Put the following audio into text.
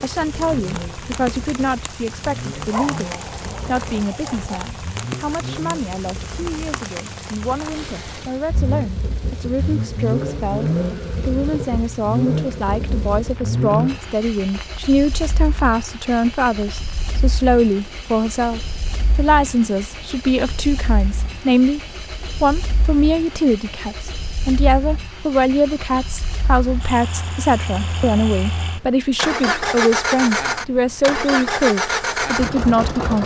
I shan't tell you, because you could not be expected to believe it, not being a businessman. How much money I lost 2 years ago, in one winter, by words alone. As the rhythmic strokes fell, the woman sang a song which was like the voice of a strong, steady wind. She knew just how fast to turn for others, so slowly for herself. The licenses should be of 2 kinds, namely, one for mere utility cats, and the other for valuable cats, household pets, etc. run away. But if we shook it over his friends, they were so fully filled that they could not be conquered.